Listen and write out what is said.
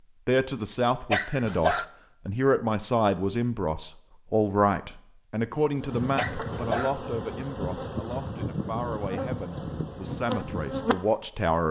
There to the south was Tenedos, and here at my side was Imbros, all right. And according to the map, but aloft over Imbros, aloft in a faraway heaven, was Samothrace, the watchtower